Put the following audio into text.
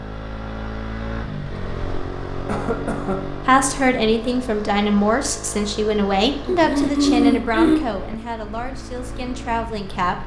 Hast heard anything from Dinah Morse since she went away? Up to the chin in a brown coat and had a large sealskin traveling cap.